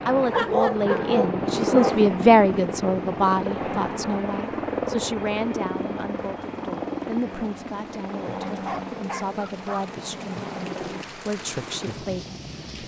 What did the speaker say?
"I will let the old lady in; she seems to be a very good sort of a body," thought Snow white. So she ran down and unbolted the door. Then the Prince got down and looked her through, and saw by the blood that streamed from it what a trick she had played him.